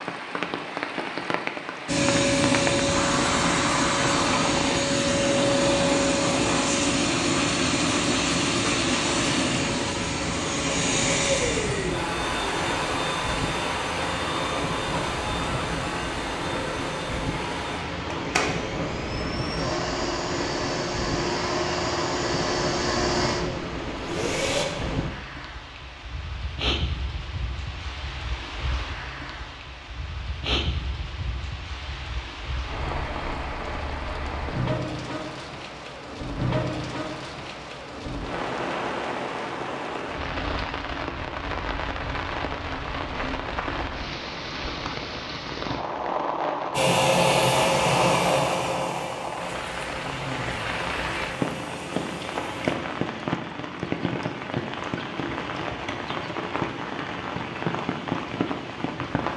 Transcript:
(no speech)